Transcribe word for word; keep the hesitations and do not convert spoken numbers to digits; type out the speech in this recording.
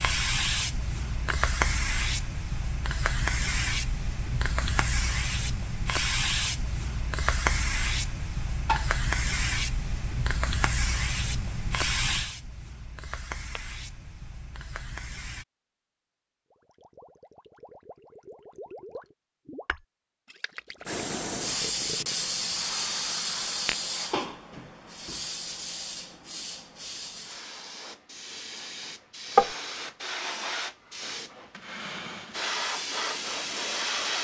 (no speech)